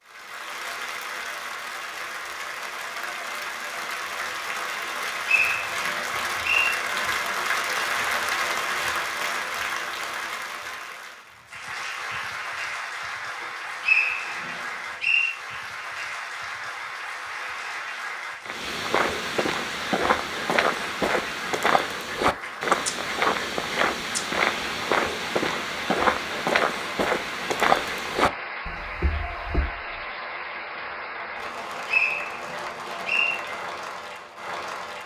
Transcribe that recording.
(no speech)